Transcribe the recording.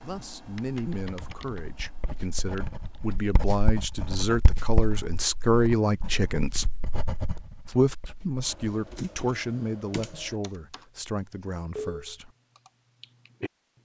Thus, many men of courage, he considered, would be obliged to desert the colors and scurry like chickens. Swift, muscular contortion made the left shoulder strike the ground first.